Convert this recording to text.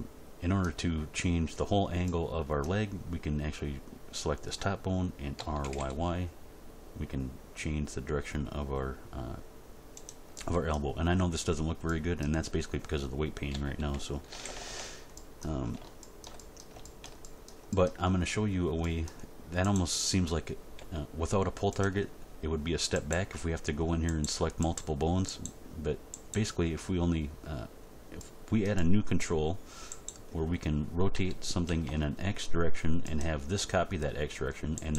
In order to change the whole angle of our leg, we can actually select this top bone and RYY. We can change the direction of our elbow. And I know this doesn't look very good, and that's basically because of the weight painting right now. So, but I'm going to show you a way that almost seems like without a pull target, it would be a step back if we have to go in here and select multiple bones. But basically, if we only if we add a new control where we can rotate something in an X direction and have this copy that X direction, and